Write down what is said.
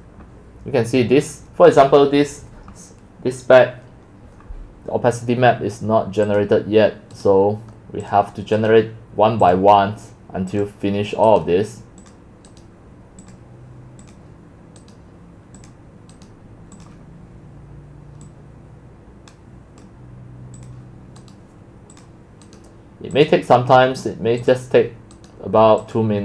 You can see this, for example, this spec, the opacity map is not generated yet, so we have to generate one by one until finish all of this. It may take some time, it may just take about 2 minutes.